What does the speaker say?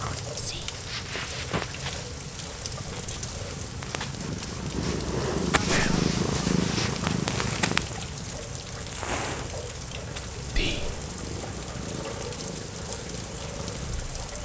See?